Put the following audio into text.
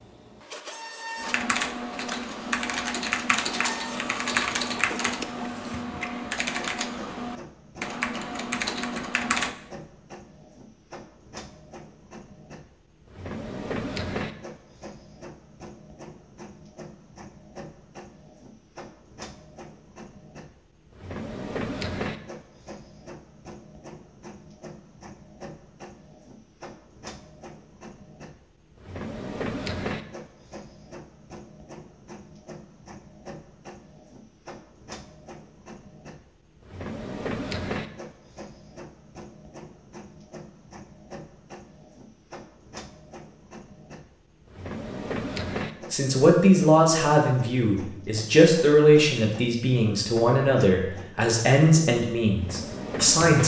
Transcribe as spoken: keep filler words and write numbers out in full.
Since what these laws have in view is just the relation of these beings to one another as ends and means, science